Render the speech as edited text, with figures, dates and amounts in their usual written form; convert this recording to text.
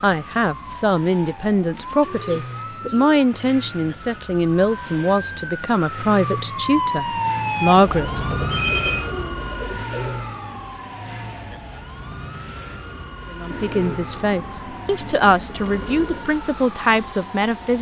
I have some independent property, but my intention in settling in Milton was to become a private tutor. Margaret. On Higgins's face. Seems to us to review the principal types of metaphysics